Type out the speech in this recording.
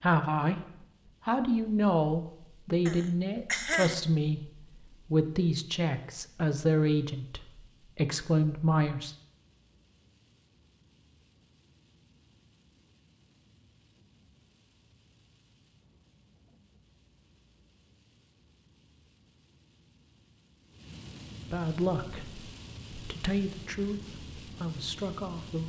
How do you know they didn't trust me with these checks as their agent?" exclaimed Myers. "Bad luck. To tell you the truth, I was struck off the